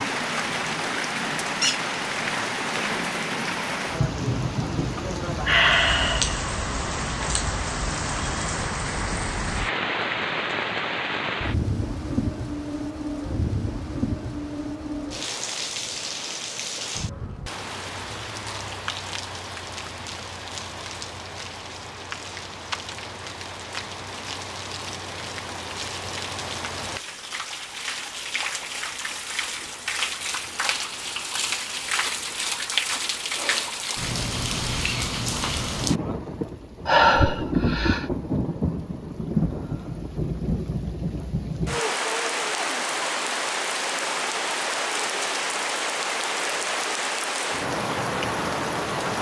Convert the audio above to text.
(no speech)